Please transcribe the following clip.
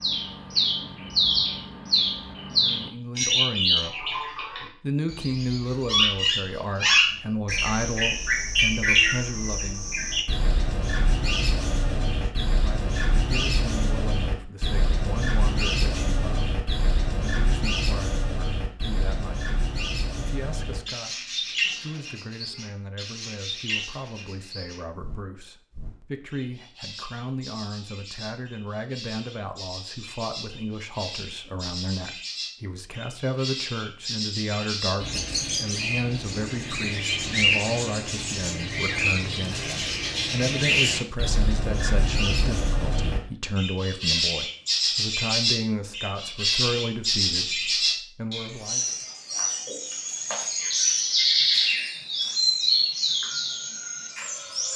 England or in Europe. The new king knew little of military art and was idle and of a pleasure-loving. If you ask a Scot who is the greatest man that ever lived, he will probably say Robert Bruce. Victory had crowned the arms of a tattered and ragged band of outlaws who fought with English halters around their neck. He was cast out of the church into the outer darkness, and the hands of every priest and of all righteous men were turned against him. And evidently suppressing his vexation with difficulty, he turned away from the boy. For the time being, the Scots were thoroughly defeated and were alive.